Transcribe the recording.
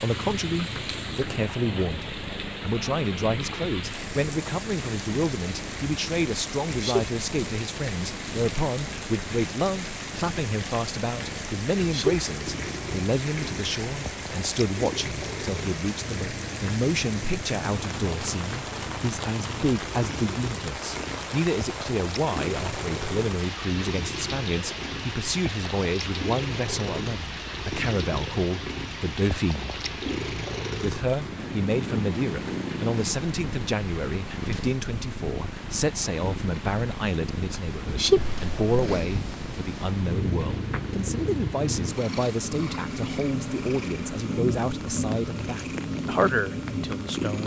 On the contrary, they were carefully warned, and were trying to dry his clothes, when, recovering from his bewilderment, he betrayed a strong desire to escape to his friends, whereupon, with great love, clapping him fast about, with many embracings, they led him to the shore, and stood watching till he had reached the boat. The motion picture out-of-door scene is as big as the universe. Neither is it clear why, after a preliminary cruise against the Spaniards, he pursued his voyage with one vessel alone, a caravel called the Dauphine. With her he made for Madeira, and on the 17th of January, 1524, set sail from a barren islet in its neighbourhood, and bore away for the unknown world. Consider the devices whereby the stage actor holds the audience as he goes out at the side and back. Harder until the stone